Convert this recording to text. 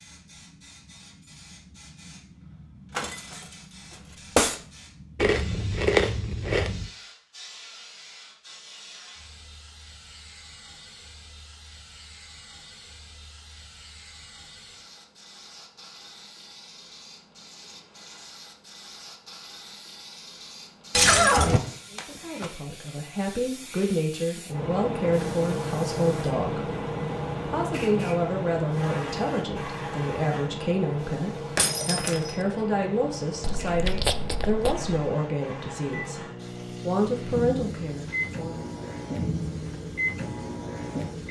Of a happy, good-natured, and well-cared-for household dog. Possibly, however, rather more intelligent than the average canine pet, after a careful diagnosis decided there was no organic disease. Want of parental care.